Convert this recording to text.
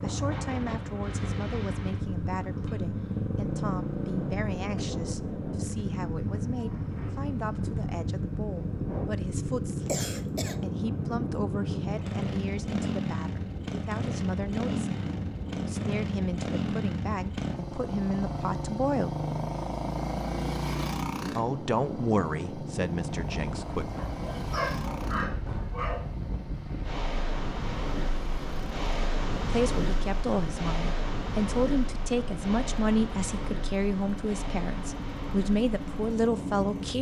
A short time afterwards, his mother was making a battered pudding, and Tom, being very anxious to see how it was made, climbed up to the edge of the bowl, but his foot slipped, and he plumped over head and ears into the batter, without his mother noticing. She stared him into the pudding bag and put him in the pot to boil. "Oh, don't worry," said Mr. Jenks quickly. The place where he kept all his money, and told him to take as much money as he could carry home to his parents, which made the poor little fellow